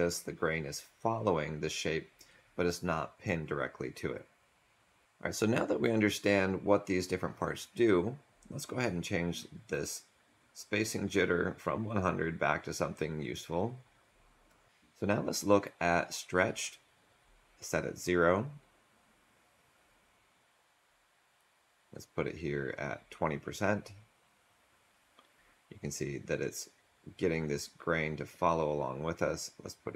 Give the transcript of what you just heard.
the grain is following the shape, but it's not pinned directly to it. All right, so now that we understand what these different parts do, let's go ahead and change this spacing jitter from 100 back to something useful. So now let's look at stretched, set at 0. Let's put it here at 20%. You can see that it's getting this grain to follow along with us. Let's put